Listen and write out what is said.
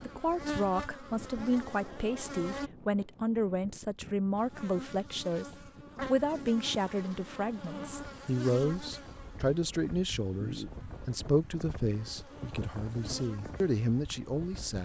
The quartz rock must have been quite pasty when it underwent such remarkable flexures, without being shattered into fragments. He rose, tried to straighten his shoulders, and spoke to the face he could hardly see. It appeared to him that she only sat